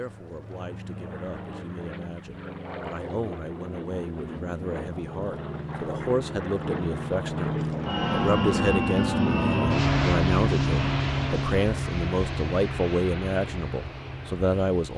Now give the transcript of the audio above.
therefore obliged to give it up, as you may imagine. But I own I went away with rather a heavy heart, for the horse had looked at me affectionately, and rubbed his head against me, and when I mounted him, had pranced in the most delightful way imaginable, so that I was